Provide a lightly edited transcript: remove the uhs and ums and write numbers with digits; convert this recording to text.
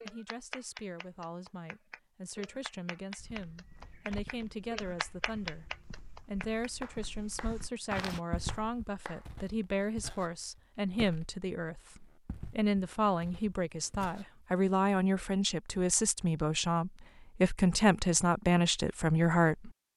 And he dressed his spear with all his might, and Sir Tristram against him, and they came together as the thunder. And there Sir Tristram smote Sir Sagramore a strong buffet, that he bare his horse, and him to the earth. And in the falling he brake his thigh. I rely on your friendship to assist me, Beauchamp, if contempt has not banished it from your heart.